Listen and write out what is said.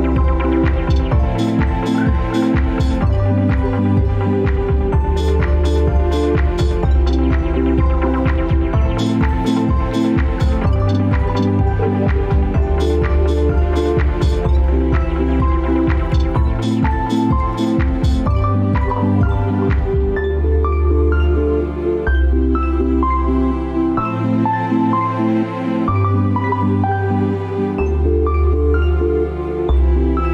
(no speech)